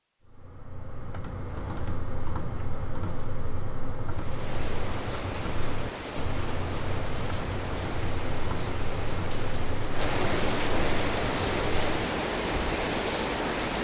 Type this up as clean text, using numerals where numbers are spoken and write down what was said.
(no speech)